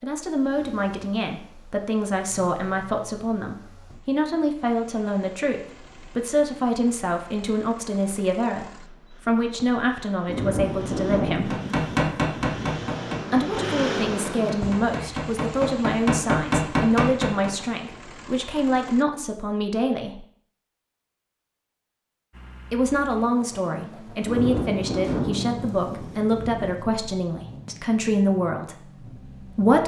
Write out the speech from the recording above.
And as to the mode of my getting in, the things I saw and my thoughts upon them, he not only failed to learn the truth, but certified himself into an obstinacy of error, from which no after-knowledge was able to deliver him. And what of all things scared me most was the thought of my own size and knowledge of my strength, which came like knots upon me daily. It was not a long story, and when he had finished it, he shut the book and looked up at her questioningly. Country in the world. What